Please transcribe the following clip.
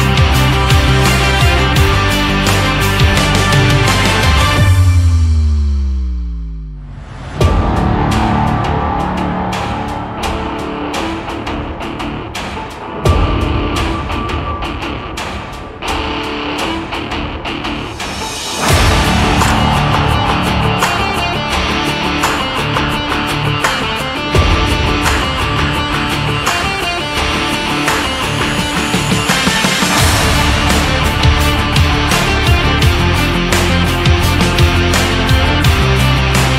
(no speech)